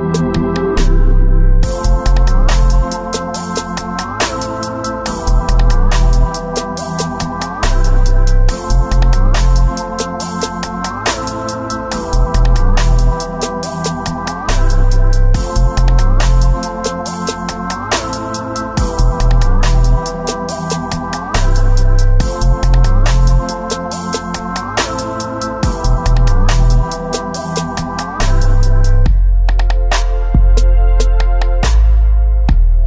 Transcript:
(no speech)